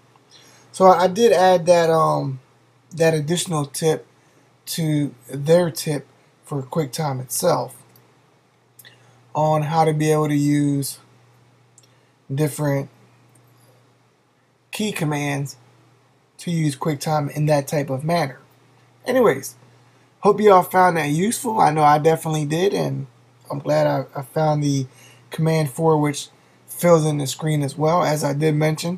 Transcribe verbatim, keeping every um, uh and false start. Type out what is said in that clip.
So I did add that um that additional tip to their tip for QuickTime itself on how to be able to use different key commands to use QuickTime in that type of manner. Anyways, hope you all found that useful. I know I definitely did, and I'm glad I, I found the command for which fills in the screen as well. As I did mention,